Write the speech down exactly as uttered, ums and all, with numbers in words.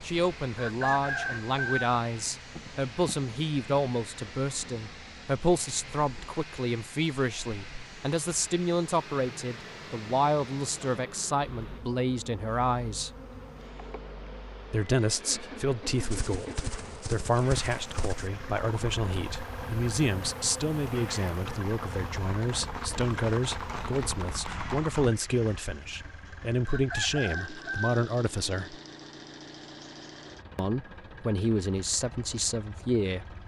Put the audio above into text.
She opened her large and languid eyes. Her bosom heaved almost to bursting. Her pulses throbbed quickly and feverishly, and as the stimulant operated, the wild luster of excitement blazed in her eyes. Their dentists filled teeth with gold. Their farmers hatched poultry by artificial heat. The museums still may be examined the work of their joiners, stonecutters, goldsmiths, wonderful in skill and finish, and in putting to shame the modern artificer. When he was in his seventy-seventh year,